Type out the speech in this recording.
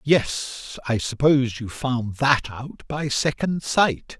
Yes, I suppose you found that out by second sight.